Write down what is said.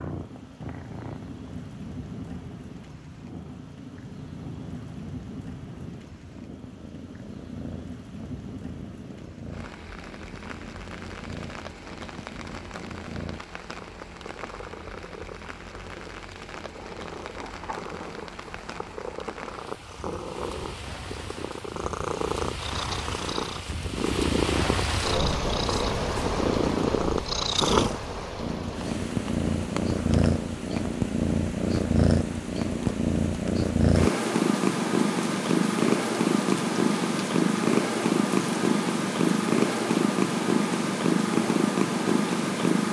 (no speech)